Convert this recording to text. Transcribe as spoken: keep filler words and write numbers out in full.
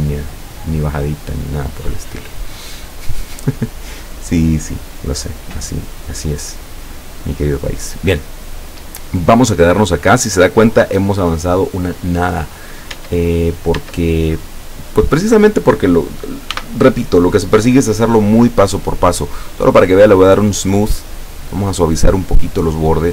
ni, ni bajadita, ni nada por el estilo. Sí, sí, lo sé, así, así es, mi querido país. Bien, vamos a quedarnos acá. Si se da cuenta, hemos avanzado una nada, eh, porque, pues precisamente porque, lo repito, lo que se persigue es hacerlo muy paso por paso. Solo para que vea, le voy a dar un smooth, vamos a suavizar un poquito los bordes.